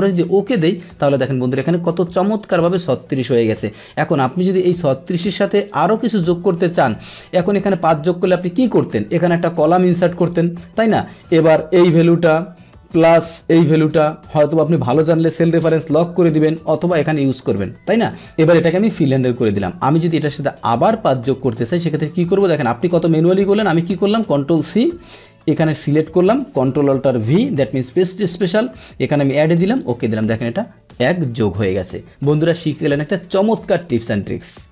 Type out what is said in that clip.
যদি ওকে দেই তাহলে দেখেন বন্ধুরা এখানে কত চমৎকারভাবে 36 হয়ে গেছে। এখন আপনি যদি এই 36 এর সাথে আরও কিছু যোগ করতে চান, এখন এখানে 5 যোগ করলে আপনি কি করতেন, এখানে একটা কলাম ইনসার্ট করতেন, তাই না? এবার এই ভ্যালুটা প্লাস এই ভ্যালুটা হয়তো আপনি ভালো জানলে সেল রেফারেন্স লক করে দিবেন অথবা এখানে ইউজ করবেন, তাই না? এবার এটাকে আমি ফিল হ্যান্ডেল করে দিলাম। আমি যদি এটার সাথে আবার 5 যোগ করতে চাই সেক্ষেত্রে কী করবো দেখেন, আপনি কত ম্যানুয়ালি করলেন, আমি কি করলাম কন্ট্রোল সি, এখানে সিলেক্ট করলাম control alter V, that means paste special, এখানে আমি অ্যাডে দিলাম, ওকে দিলাম, দেখেন এটা 1 যোগ হয়ে গেছে। বন্ধুরা শিখে গেলেন একটা চমৎকার টিপস অ্যান্ড ট্রিক্স।